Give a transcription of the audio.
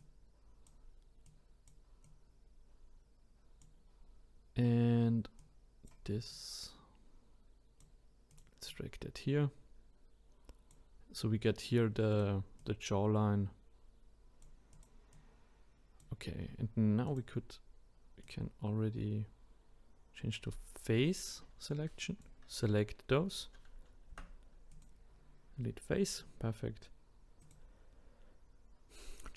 And this, let's drag that here. So we get here the jawline. Okay, and now we can already change to face selection. Select those. Delete face, perfect.